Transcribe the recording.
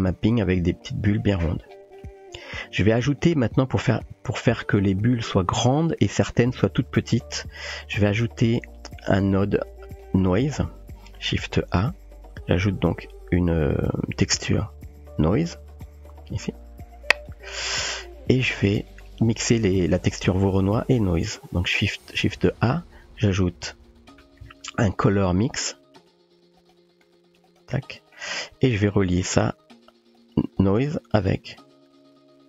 mapping avec des petites bulles bien rondes. Je vais ajouter maintenant pour faire que les bulles soient grandes et certaines soient toutes petites, je vais ajouter un node noise, Shift A, j'ajoute donc une texture noise, ici, et je vais mixer la texture Voronoi et noise, donc Shift A, j'ajoute un color mix, tac, et je vais relier ça noise avec